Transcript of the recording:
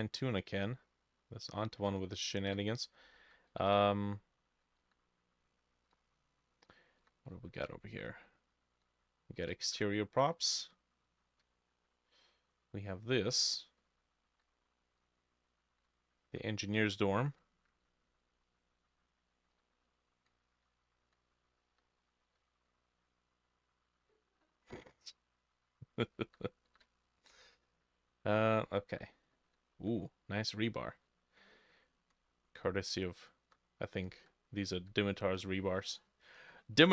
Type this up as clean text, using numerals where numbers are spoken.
and tuna can. That's Antoine with his shenanigans. What do we got over here? We got exterior props. We have this. The engineer's dorm. Okay. Ooh, nice rebar. Courtesy of, I think, these are Dimitar's rebars.